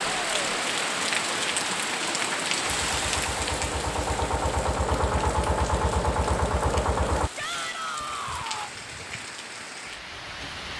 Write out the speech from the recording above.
(no speech)